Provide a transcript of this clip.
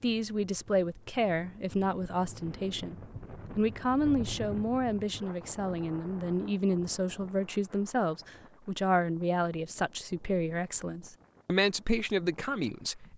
These we display with care, if not with ostentation, and we commonly show more ambition of excelling in them than even in the social virtues themselves, which are in reality of such superior excellence. Emancipation of the communes